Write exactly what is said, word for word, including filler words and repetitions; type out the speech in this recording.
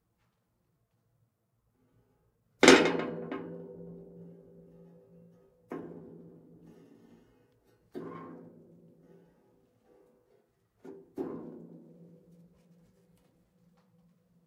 (no speech)